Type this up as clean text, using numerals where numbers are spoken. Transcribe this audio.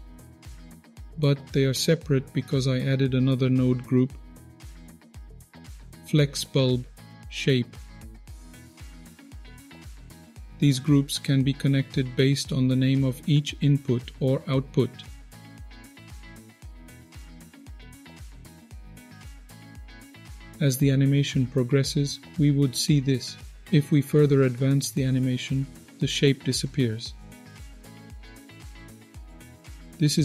but they are separate because I added another node group, flex bulb shape. These groups can be connected based on the name of each input or output. As the animation progresses, we would see this. If we further advance the animation, the shape disappears. This is